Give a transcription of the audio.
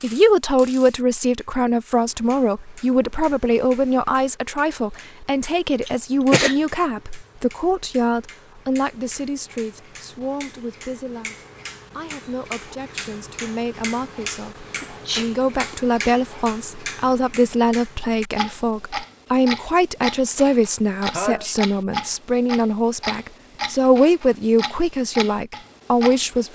If you were told you were to receive the crown of France tomorrow, you would probably open your eyes a trifle and take it as you would a new cap. The courtyard, unlike the city streets, swarmed with busy life. I have no objections to make a marquis of, and go back to La Belle France, out of this land of plague and fog. I am quite at your service now, said Sir Norman, springing on horseback, so away with you quick as you like, on which was